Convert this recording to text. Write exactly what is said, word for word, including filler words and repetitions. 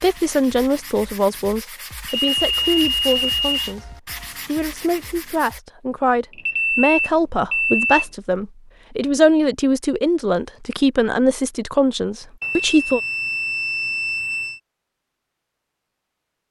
If this ungenerous thought of Osborne's had been set clearly before his conscience, he would have smote his breast and cried, mea culpa, with the best of them. It was only that he was too indolent to keep an unassisted conscience, which he thought